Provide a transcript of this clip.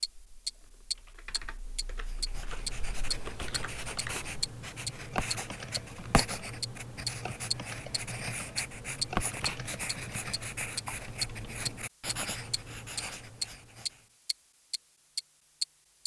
(no speech)